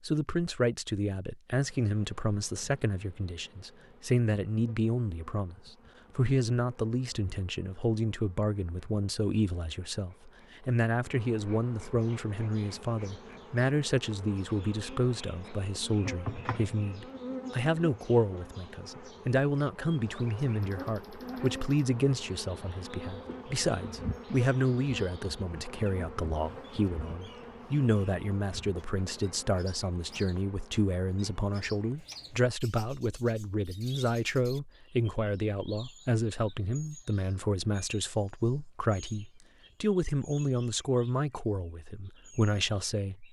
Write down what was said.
So the prince writes to the abbot, asking him to promise the second of your conditions, saying that it need be only a promise, for he has not the least intention of holding to a bargain with one so evil as yourself, and that after he has won the throne from Henry his father, matters such as these will be disposed of by his soldiery, if need. I have no quarrel with my cousin, and I will not come between him and your heart, which pleads against yourself on his behalf. Besides, we have no leisure at this moment to carry out the law, he went on. You know that your master the prince did start us on this journey with 2 errands upon our shoulders. Dressed about with red ribbons, I trow, inquired the outlaw, as if helping him. The man for his master's fault will, cried he, deal with him only on the score of my quarrel with him, when I shall say,